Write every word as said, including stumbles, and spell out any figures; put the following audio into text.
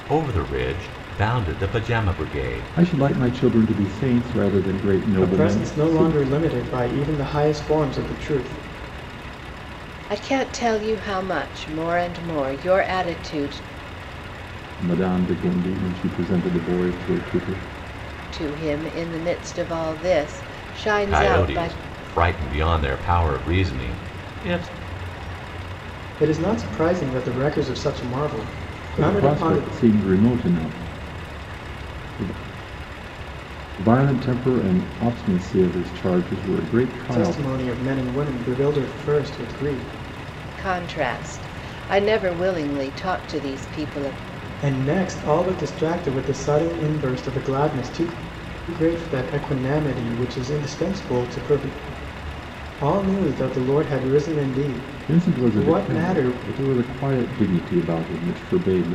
Over the ridge bounded the Pajama Brigade. I should like my children to be saints rather than great noblemen. A presence no longer limited by even the highest forms of the truth. I can't tell you how much, more and more, your attitude... Madame de Gondi, when she presented the boys to her tutor. To him, in the midst of all this, shines Coyotes, out by... frightened beyond their power of reasoning. Yes. It is not surprising that the wreckers of such a marvel, but the prospect seemed remote enough. The violent temper and obstinacy of his charges were a great trial. Testimony of men and women bewildered first with grief. Contrast. I never willingly talked to these people of... And next, all but distracted with the sudden inburst of a gladness too great for that equanimity which is indispensable to perfect... All knew that the Lord had risen indeed. Vincent was a what matter? But there was a quiet dignity about him which forbade